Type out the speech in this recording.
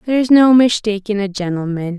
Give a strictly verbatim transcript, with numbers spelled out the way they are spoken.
There's no mistaking a gentleman.